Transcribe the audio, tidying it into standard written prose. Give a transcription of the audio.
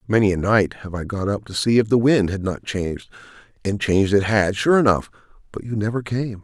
Many a night have I got up to see if the wind had not changed, and changed it had, sure enough, but you never came.